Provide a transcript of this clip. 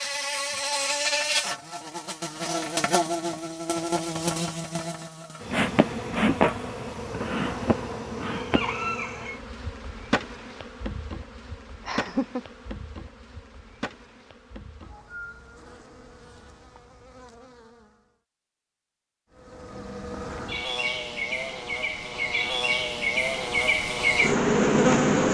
(no speech)